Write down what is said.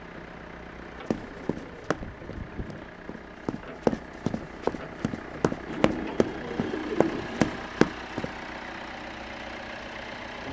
(no speech)